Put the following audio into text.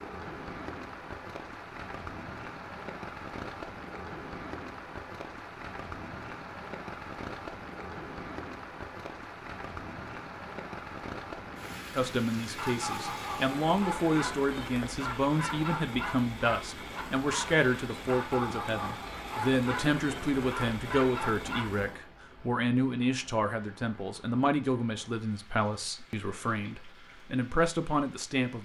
Custom in these cases, and long before the story begins, his bones even had become dust, and were scattered to the four quarters of heaven. Then the tempters pleaded with him to go with her to Erech, where Anu and Ishtar had their temples, and the mighty Gilgamesh lived in his palace. He refrained, and impressed upon it the stamp of